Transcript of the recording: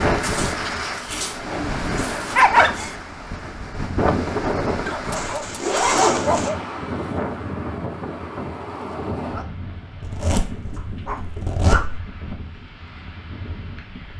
(no speech)